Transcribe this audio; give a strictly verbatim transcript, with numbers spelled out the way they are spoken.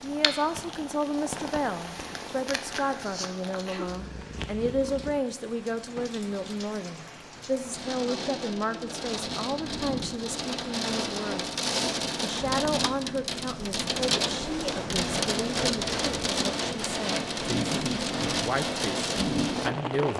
He has also consulted Mister Bell, Frederick's godfather, you know, Mamma, and it is arranged that we go to live in Milton Norton. Missus Hale looked up in Margaret's face all the time she was speaking those words. The shadow on her countenance told that she at least believed in the truth of what she said. White face, I knew